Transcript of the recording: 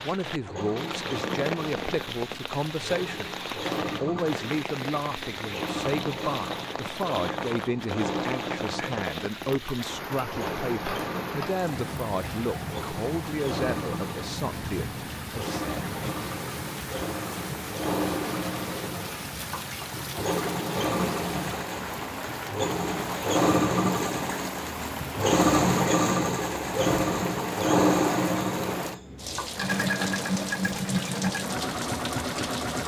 One of his rules is generally applicable to conversation. Always leave them laughing when you say goodbye. Defarge gave into his anxious hand an open scrap of paper. Madame Defarge looked coldly as ever at the suppliant and said,